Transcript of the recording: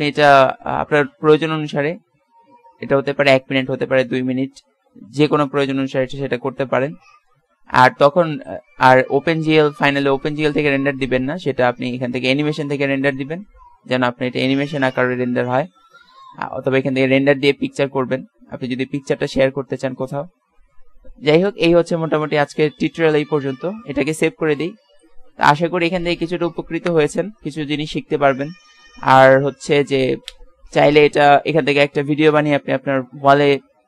আপনি এটা আপনার প্রয়োজন অনুসারে, এটা হতে পারে 1 মিনিট, হতে পারে 2 মিনিট, যে কোনো প্রয়োজন অনুসারে সেটা করতে পারেন। আর তখন আর OpenGL ফাইনালি OpenGL থেকে রেন্ডার দিবেন না, সেটা আপনি এখান থেকে অ্যানিমেশন থেকে রেন্ডার দিবেন, যেন আপনি এটা অ্যানিমেশন আকারে রেন্ডার হয়। অথবা এখান থেকে রেন্ডার দিয়ে পিকচার করবেন আপনি যদি পিকচারটা শেয়ার করতে চান কোথাও। যাই হোক, এই হচ্ছে মোটামুটি আজকের টিউটোরিয়াল এই পর্যন্ত। এটাকে সেভ করে দিই। আশা করি এখান থেকে কিছুটা উপকৃত হয়েছেন, কিছু জিনিস শিখতে পারবেন। আর হচ্ছে যে চাইলে এটা এখান থেকে একটা ভিডিও বানিয়ে আপনি আপনার ওয়ালে